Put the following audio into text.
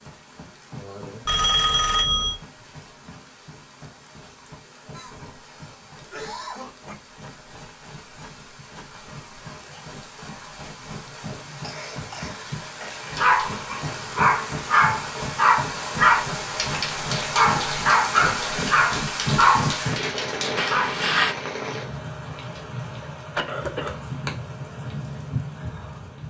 Vale.